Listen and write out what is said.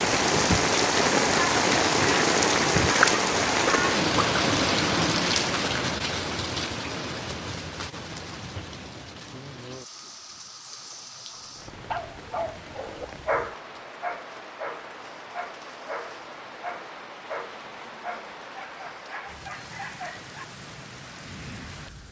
(no speech)